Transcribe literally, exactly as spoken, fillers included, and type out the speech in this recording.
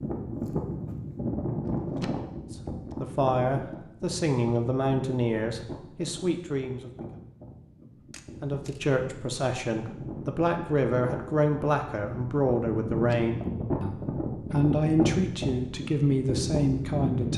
The fire, the singing of the mountaineers, his sweet dreams of becoming, and of the church procession. The black river had grown blacker and broader with the rain. And I entreat you to give me the same kind attention.